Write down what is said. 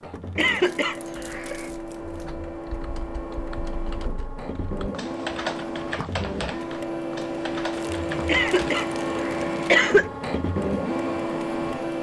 (no speech)